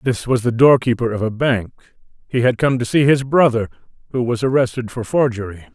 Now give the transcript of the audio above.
This was the doorkeeper of a bank. He had come to see his brother, who was arrested for forgery.